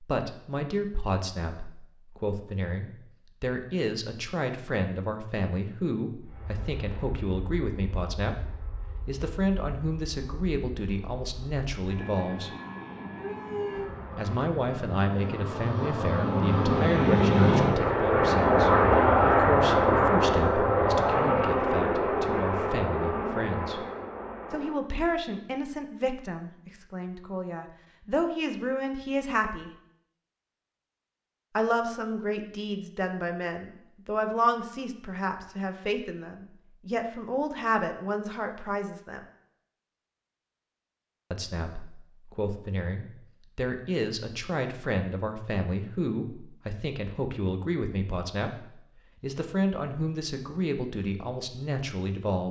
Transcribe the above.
"But, my dear Podsnap," quoth Veneering, "there is a tried friend of our family who—I think and hope you will agree with me, Podsnap—is the friend on whom this agreeable duty almost naturally devolves. As my wife and I make it a family affair, the entire direction of which we take upon ourselves, of course our first step is to communicate the fact to our family friends." "So he will perish an innocent victim!" exclaimed Kolya. "Though he is ruined, he is happy." "I love some great deeds done by men, though I've long ceased perhaps to have faith in them. Yet from old habit one's heart prizes them." "Podsnap," quoth Veneering, "there is a tried friend of our family who—I think and hope you will agree with me, Podsnap—is the friend on whom this agreeable duty almost naturally devolves.